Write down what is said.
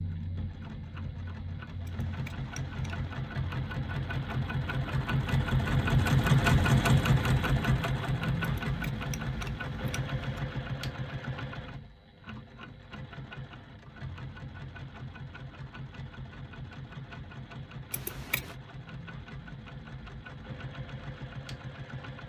(no speech)